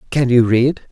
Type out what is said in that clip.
Can you read?